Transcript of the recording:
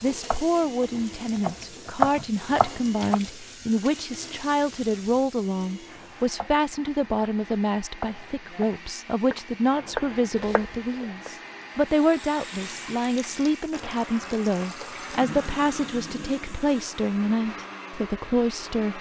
This poor wooden tenement, cart and hut combined, in which his childhood had rolled along, was fastened to the bottom of the mast by thick ropes, of which the knots were visible at the wheels. But they were doubtless lying asleep in the cabins below, as the passage was to take place during the night, for the cloister